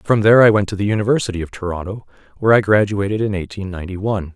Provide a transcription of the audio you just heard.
From there I went to the University of Toronto, where I graduated in 1891.